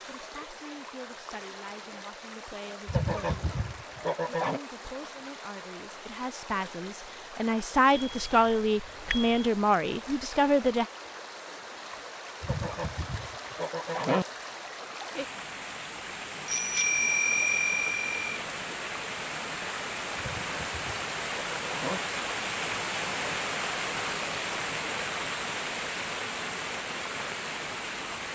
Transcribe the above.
But his fascinating field of study lies in watching the play of its organism. Beginning to pull from its arteries, it has spasms, and I side with the scholarly Commander Maury, who discovered that